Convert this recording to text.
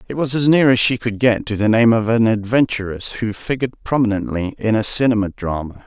It was as near as she could get to the name of an adventuress who figured prominently in a cinema drama.